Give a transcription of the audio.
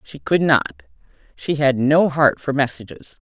She could not. She had no heart for messages.